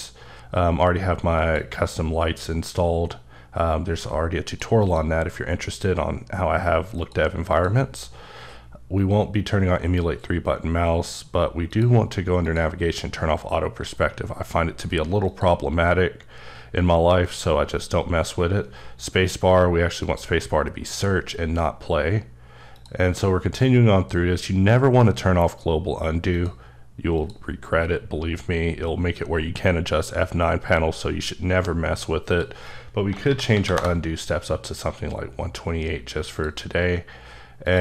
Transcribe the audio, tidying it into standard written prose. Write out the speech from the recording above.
already have my custom lights installed. There's already a tutorial on that if you're interested on how I have LookDev environments. We won't be turning on emulate 3-button mouse, but we do want to go under navigation and turn off auto perspective. I find it to be a little problematic in my life, so I just don't mess with it. Spacebar, we actually want spacebar to be search and not play. And so we're continuing on through this. You never want to turn off global undo. You'll regret it, believe me. It'll make it where you can adjust F9 panels, so you should never mess with it. But we could change our undo steps up to something like 128 just for today.